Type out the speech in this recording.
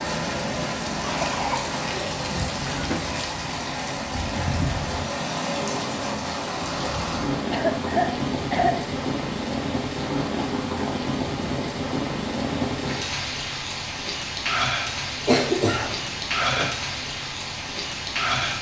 (no speech)